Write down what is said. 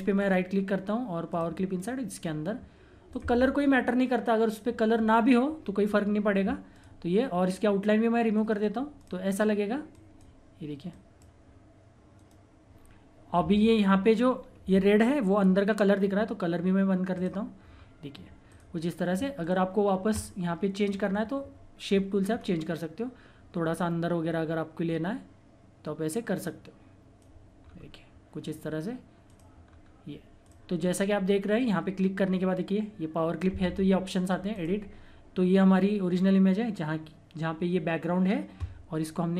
पे मैं right click करता हूँ और पावर क्लिप इनसाइड इसके अंदर। तो कलर कोई मैटर नहीं करता, अगर उस पर कलर ना भी हो तो कोई फ़र्क नहीं पड़ेगा। तो ये और इसकी आउटलाइन भी मैं रिमूव कर देता हूँ, तो ऐसा लगेगा। ये देखिए अभी ये यहाँ पे जो ये रेड है वो अंदर का कलर दिख रहा है, तो कलर भी मैं बंद कर देता हूँ। देखिए कुछ इस तरह से। अगर आपको वापस यहाँ पे चेंज करना है तो शेप टूल से आप चेंज कर सकते हो, थोड़ा सा अंदर वगैरह अगर आपको लेना है तो आप ऐसे कर सकते हो। देखिए कुछ इस तरह से ये। तो जैसा कि आप देख रहे हैं यहाँ पे क्लिक करने के बाद देखिए ये पावर क्लिप है, तो ये ऑप्शंस आते हैं एडिट। तो ये हमारी ओरिजिनल इमेज है जहाँ पे ये बैकग्राउंड है और इसको हमने